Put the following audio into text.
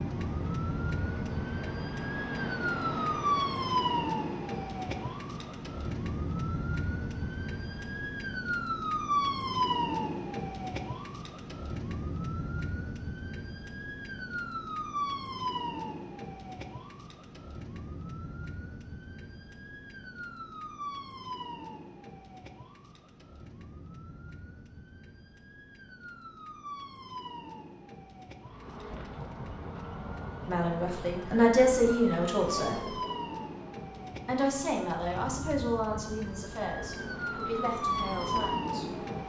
Mallow roughly, and I dare say you never talk so. And I say, Mallow, I suppose all Aunt Selina's affairs would be left in her old hands.